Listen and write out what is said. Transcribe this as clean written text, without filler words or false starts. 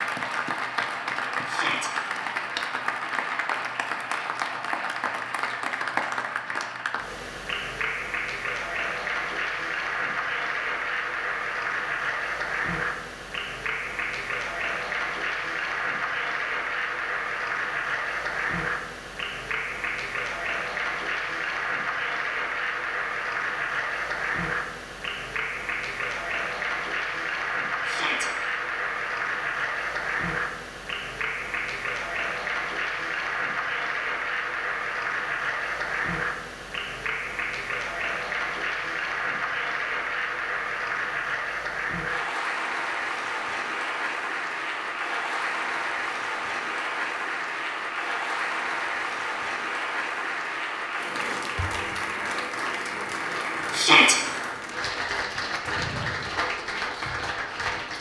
Feet. Feet.